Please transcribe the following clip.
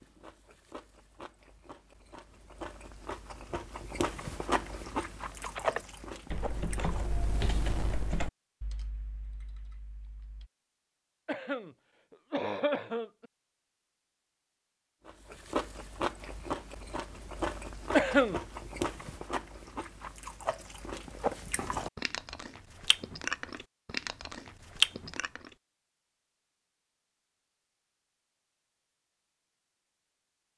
(no speech)